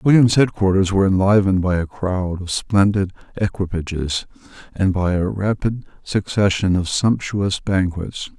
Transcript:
William's headquarters were enlivened by a crowd of splendid equipages and by a rapid succession of sumptuous banquets.